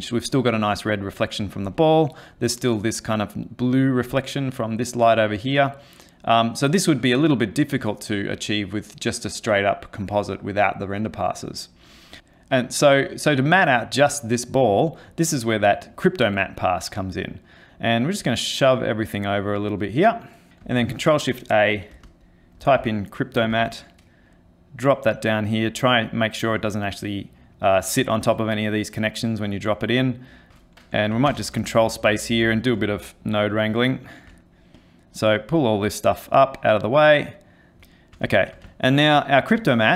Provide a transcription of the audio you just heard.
We've still got a nice red reflection from the ball. There's still this kind of blue reflection from this light over here. So this would be a little bit difficult to achieve with just a straight up composite without the render passes. And so to matte out just this ball, this is where that crypto matte pass comes in. And we're just going to shove everything over a little bit here, and then Control-Shift-A, type in crypto matte, drop that down here, try and make sure it doesn't actually sit on top of any of these connections when you drop it in. And we might just control space here and do a bit of node wrangling. So pull all this stuff up out of the way. Okay, and now our crypto matte